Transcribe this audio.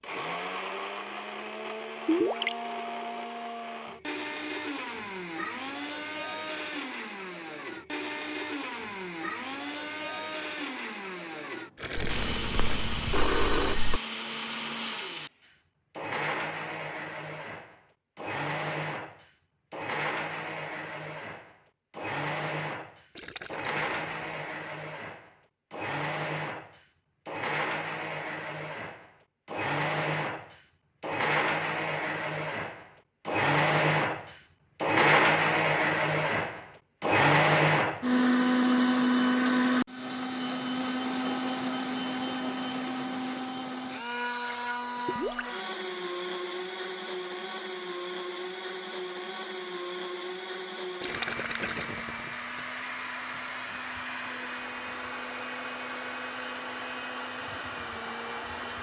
(no speech)